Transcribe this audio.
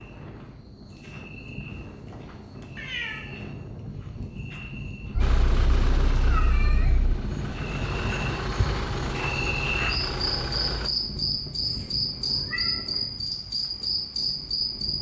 (no speech)